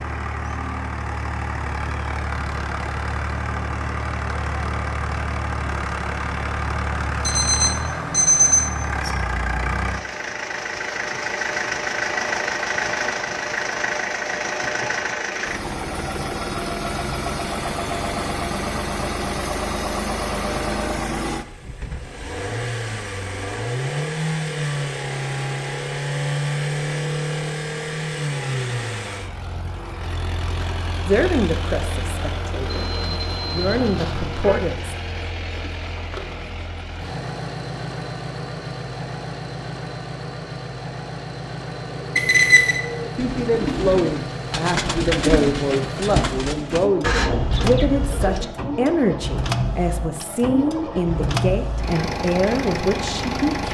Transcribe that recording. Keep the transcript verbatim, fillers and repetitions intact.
Observing the press of spectators, learning the purportance. Keeping them flowing, after the very boy fluffing and glowing, exhibited such energy as was seen in the gait and air with which she became.